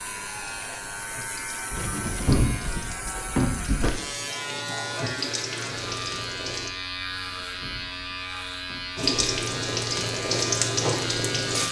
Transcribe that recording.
(no speech)